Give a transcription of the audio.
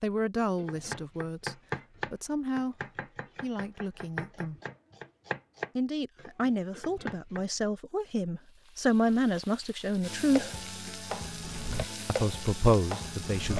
They were a dull list of words, but somehow he liked looking at them. Indeed, I never thought about myself or him, so my manners must have shown the truth. It was proposed that they should